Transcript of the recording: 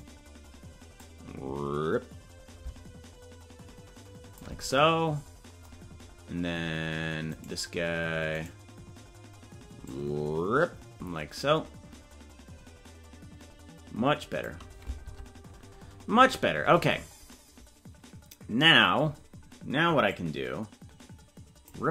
Rip. Like so. And then this guy. Rip. Like so. Much better. Much better. Okay. Now what I can do